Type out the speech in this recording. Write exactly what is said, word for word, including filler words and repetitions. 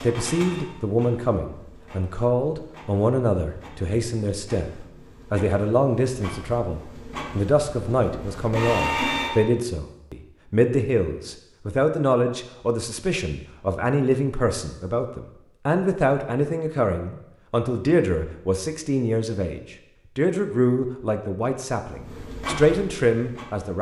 They perceived the woman coming, and called on one another to hasten their step, as they had a long distance to travel, and the dusk of night was coming on. They did so, mid the hills, without the knowledge or the suspicion of any living person about them, and without anything occurring until Deirdre was sixteen years of age. Deirdre grew like the white sapling, straight and trim as the